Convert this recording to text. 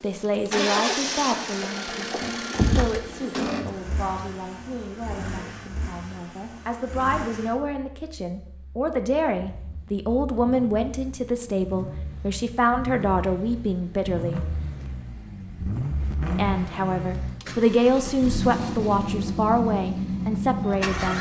This lazy life is bad for young people, though it suits an old body like me well enough in fine weather. As the bride was nowhere in the kitchen or the dairy, the old woman went into the stable, where she found her daughter weeping bitterly. However, for the gale soon swept the watchers far away and separated them